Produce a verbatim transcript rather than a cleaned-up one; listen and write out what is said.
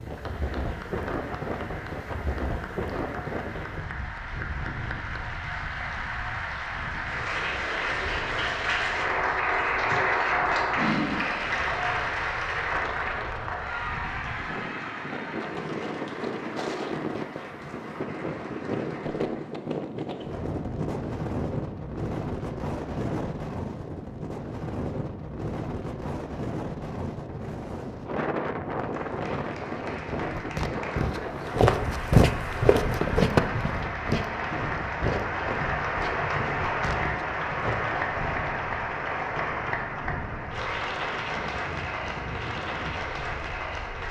(no speech)